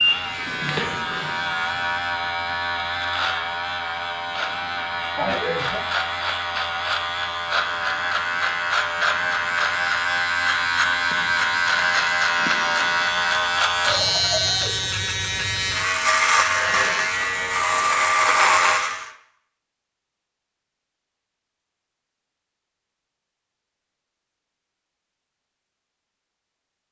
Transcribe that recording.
(no speech)